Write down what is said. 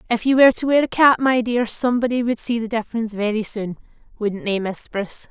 If you were to wear a cap, my dear, somebody would see the difference very soon, wouldn't they, Miss Spruce?